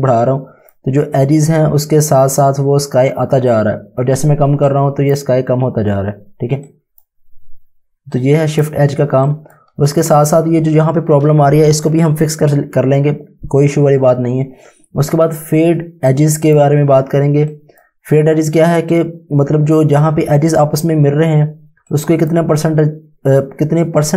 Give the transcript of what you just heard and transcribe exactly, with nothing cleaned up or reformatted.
बढ़ा रहा हूँ तो जो एजेस हैं उसके साथ साथ वो स्काई आता जा रहा है, और जैसे मैं कम कर रहा हूँ तो ये स्काई कम होता जा रहा है। ठीक है, तो ये है शिफ्ट एज का काम। उसके साथ साथ ये जो यहाँ पे प्रॉब्लम आ रही है इसको भी हम फिक्स कर कर लेंगे, कोई इशू वाली बात नहीं है। उसके बाद फेड एजेस के बारे में बात करेंगे। फेड एजेस क्या है कि मतलब जो जहाँ पे एजेस आपस में मिल रहे हैं उसको कितने परसेंट कितने परसेंट